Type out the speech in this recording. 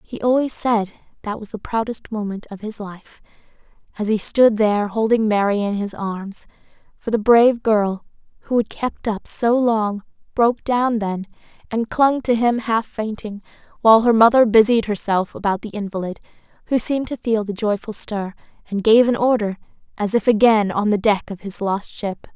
He always said that was the proudest moment of his life, as he stood there holding Mary in his arms, for the brave girl, who had kept up so long, broke down then, and clung to him half-fainting, while her mother busied herself about the invalid, who seemed to feel the joyful stir, and gave an order, as if again on the deck of his lost ship.